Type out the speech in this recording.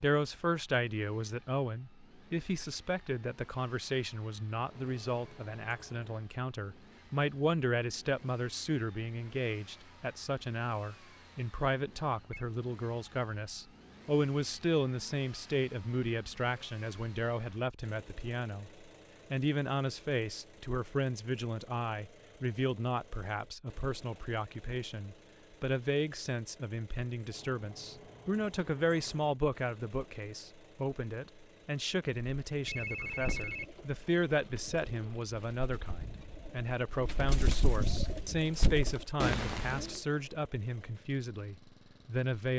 Darrow's first idea was that Owen, if he suspected that the conversation was not the result of an accidental encounter, might wonder at his stepmother's suitor being engaged, at such an hour, in private talk with her little girl's governess. Owen was still in the same state of moody abstraction as when Darrow had left him at the piano, and even Anna's face, to her friend's vigilant eye, revealed not, perhaps, a personal preoccupation, but a vague sense of impending disturbance. Bruno took a very small book out of the bookcase, opened it, and shook it in imitation of the Professor. The fear that beset him was of another kind, and had a profounder source. The same space of time the past surged up in him confusedly, then a veil